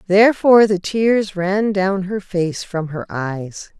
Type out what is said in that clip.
Therefore the tears ran down her face from her eyes.